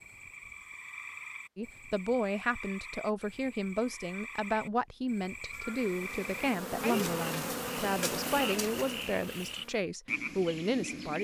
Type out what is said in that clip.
The boy happened to overhear him boasting about what he meant to do to the camp at Lumberland. Now that was fighting, and it wasn't fair that Mr. Chase, who was an innocent party,